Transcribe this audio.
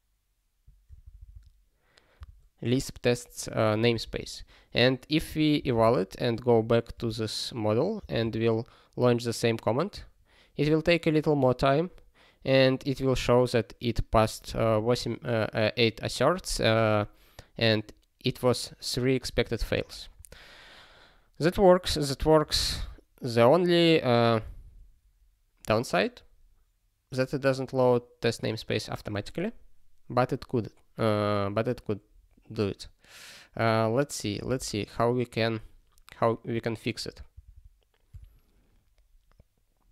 Lisp tests namespace. And if we evaluate and go back to this model and we'll launch the same command, it will take a little more time, and it will show that it passed 8 asserts and it was 3 expected fails. That works. The only downside that it doesn't load test namespace automatically, but it could do it. Let's see how we can fix it.